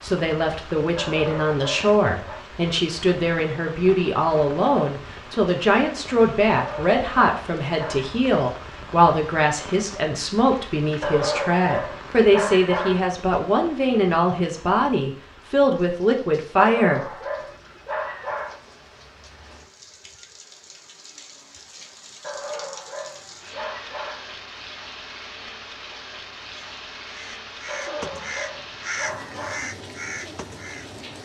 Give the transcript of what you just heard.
So they left the witch maiden on the shore, and she stood there in her beauty all alone, till the giant strode back, red hot from head to heel, while the grass hissed and smoked beneath his tread. For they say that he has but one vein in all his body, filled with liquid fire.